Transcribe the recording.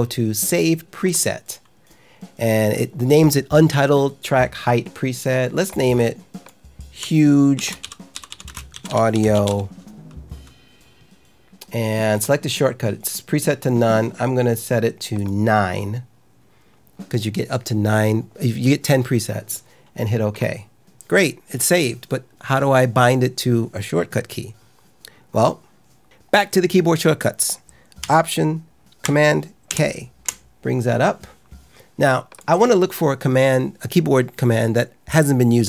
to save preset, and it names it untitled track height preset. Let's name it huge audio and select the shortcut. It's preset to none. I'm going to set it to 9 because you get up to 9. You get 10 presets, and hit OK. Great, it's saved, but how do I bind it to a shortcut key? Well, back to the keyboard shortcuts. Option, Command K brings that up. Now, I want to look for a keyboard command that hasn't been used